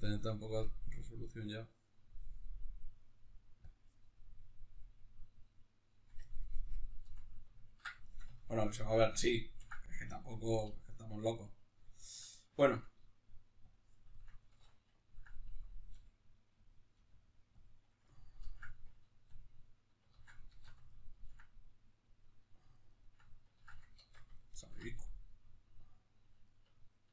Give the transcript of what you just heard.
tener tan poca resolución ya. Bueno, que se va a ver, sí. Es que tampoco es que estamos locos. Bueno. Sabico.